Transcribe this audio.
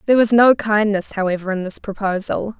There was no kindness, however, in this proposal.